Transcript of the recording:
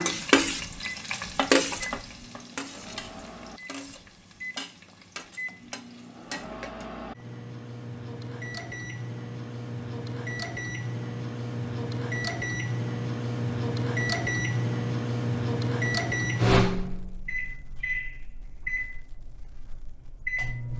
(no speech)